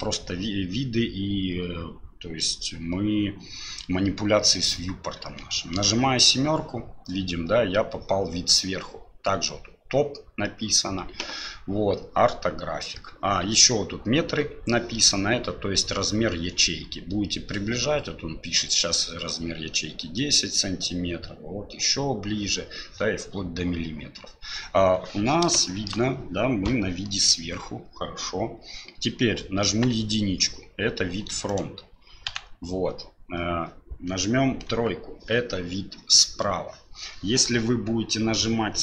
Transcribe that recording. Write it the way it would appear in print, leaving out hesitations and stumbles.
просто виды, и то есть мы манипуляции с вьюпортом нашим. Нажимая семерку, видим, да, я попал в вид сверху. Также вот топ написано, вот, ортографик. Еще вот тут метры написано, это то есть размер ячейки. Будете приближать, вот он пишет сейчас размер ячейки 10 сантиметров, вот еще ближе, да, и вплоть до миллиметров. У нас видно, да, мы на виде сверху, хорошо. Теперь нажму единичку, это вид фронт. Вот, нажмем тройку, это вид справа. Если вы будете нажимать